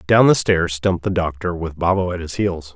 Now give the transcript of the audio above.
Down the stairs stumped the doctor with Babo at his heels.